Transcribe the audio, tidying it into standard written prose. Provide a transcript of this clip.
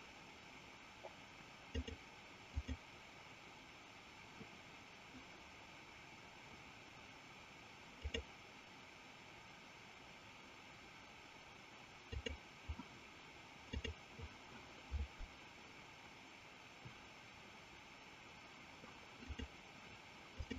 (no speech)